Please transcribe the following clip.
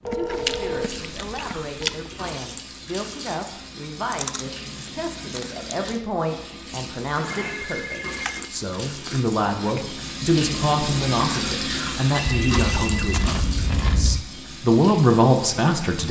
Two conspirators elaborated their plan, built it up, revised it, tested it at every point, and pronounced it perfect. So, when the lad woke to his talking went off a bit, and that day he got home to his mother. The world revolves faster today